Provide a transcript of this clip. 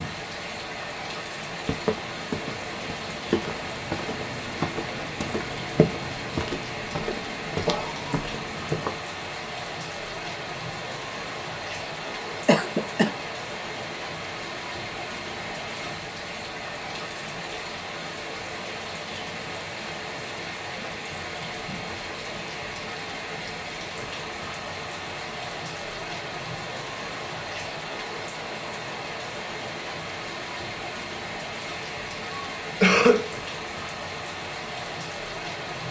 (no speech)